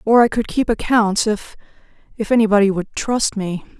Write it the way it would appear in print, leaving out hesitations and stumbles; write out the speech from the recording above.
Or I could keep accounts if anybody would trust me.